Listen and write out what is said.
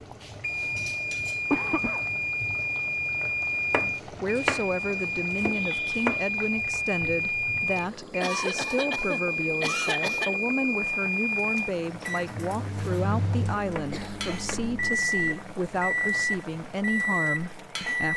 Wheresoever the dominion of King Edwin extended, that, as is still proverbially said, a woman with her newborn babe might walk throughout the island from sea to sea without receiving any harm.